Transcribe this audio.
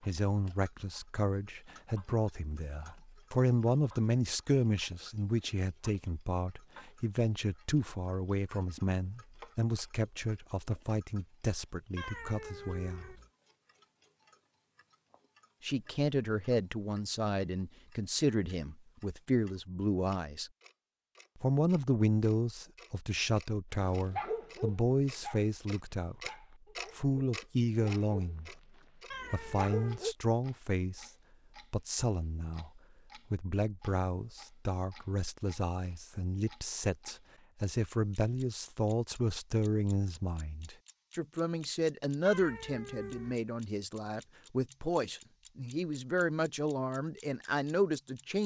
His own reckless courage had brought him there, for in one of the many skirmishes in which he had taken part, he ventured too far away from his men and was captured after fighting desperately to cut his way out. She canted her head to one side and considered him with fearless blue eyes. From one of the windows of the chateau tower, a boy's face looked out, full of eager longing. A fine, strong face, but sullen now, with black brows, dark, restless eyes, and lips set, as if rebellious thoughts were stirring in his mind. Sir Fleming said another attempt had been made on his life with poison. He was very much alarmed, and I noticed a change